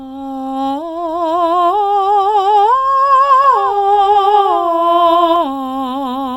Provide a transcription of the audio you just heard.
(no speech)